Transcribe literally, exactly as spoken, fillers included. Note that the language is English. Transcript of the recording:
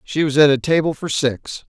She was at a table for six.